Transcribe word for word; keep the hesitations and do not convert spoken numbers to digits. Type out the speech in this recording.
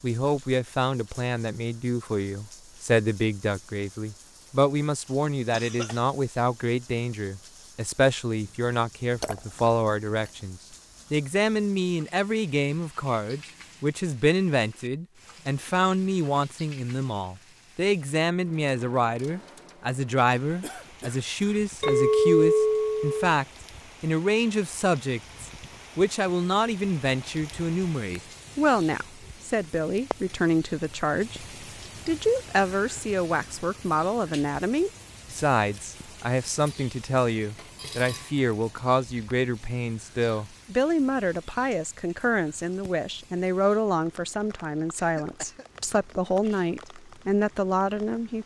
"We hope we have found a plan that may do for you," said the big duck gravely. "But we must warn you that it is not without great danger, especially if you are not careful to follow our directions." They examined me in every game of cards which has been invented, and found me wanting in them all. They examined me as a rider, as a driver, as a shootist, as a cueist, in fact, in a range of subjects which I will not even venture to enumerate. "Well now," said Billy, returning to the charge, "did you ever see a waxwork model of anatomy? Besides, I have something to tell you that I fear will cause you greater pain still." Billy muttered a pious concurrence in the wish, and they rode along for some time in silence. Slept the whole night, and that the laudanum he